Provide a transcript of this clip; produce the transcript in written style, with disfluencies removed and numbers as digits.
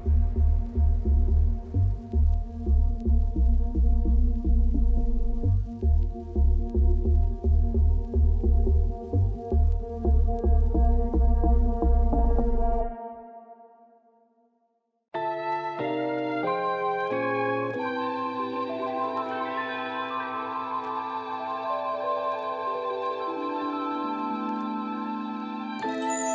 (no speech)